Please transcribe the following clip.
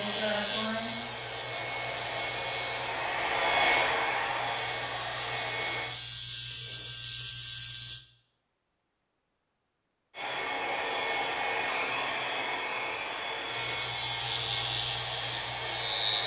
(no speech)